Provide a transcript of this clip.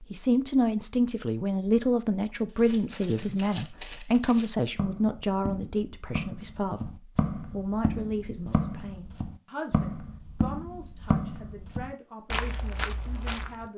He seemed to know instinctively when a little of the natural brilliancy of his manner and conversation would not jar on the deep depression of his father, or might relieve his mother's pain. Husband, Goneril's touch had the dread operation of diffusing powder